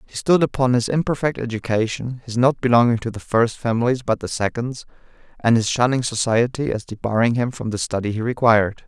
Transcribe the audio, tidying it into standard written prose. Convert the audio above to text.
He stood upon his imperfect education, his not belonging to the first families but the seconds, and his shunning society as debarring him from the study he required.